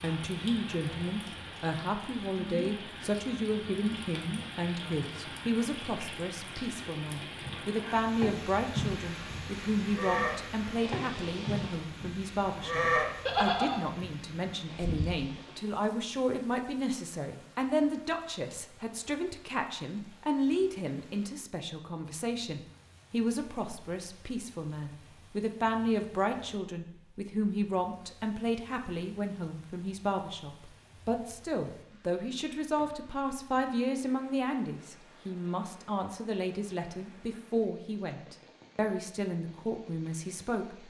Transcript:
And to you, gentlemen, a happy holiday such as you have given him and his. He was a prosperous, peaceful man, with a family of bright children, with whom he romped and played happily when home from his barber shop. I did not mean to mention any name till I was sure it might be necessary, and then the Duchess had striven to catch him and lead him into special conversation. He was a prosperous, peaceful man, with a family of bright children, with whom he romped and played happily when home from his barber shop. But still, though he should resolve to pass 5 years among the Andes, he must answer the lady's letter before he went. Very still in the courtroom as he spoke,